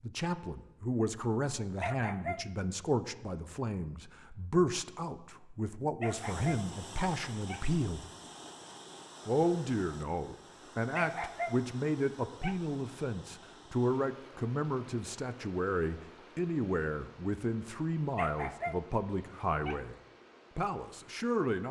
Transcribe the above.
The chaplain, who was caressing the hand which had been scorched by the flames, burst out with what was for him a passionate appeal. Oh dear, no. An act which made it a penal offense to erect commemorative statuary anywhere within 3 miles of a public highway. Palace, surely not.